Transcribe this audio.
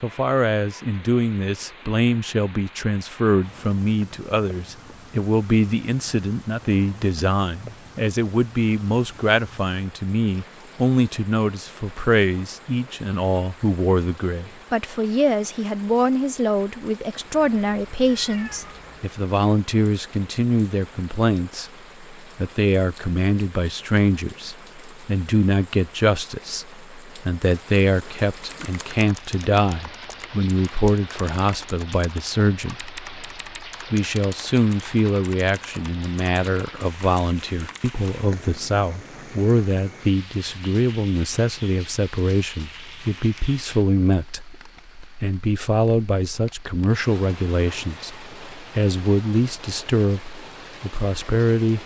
so far as, in doing this, blame shall be transferred from me to others. It will be the incident, not the design, as it would be most gratifying to me only to notice for praise each and all who wore the gray. But for years he had borne his load with extraordinary patience. If the volunteers continue their complaints that they are commanded by strangers and do not get justice, and that they are kept in camp to die when reported for hospital by the surgeon, we shall soon feel a reaction in the matter of volunteer. People of the South were that the disagreeable necessity of separation would be peacefully met, and be followed by such commercial regulations as would least disturb the prosperity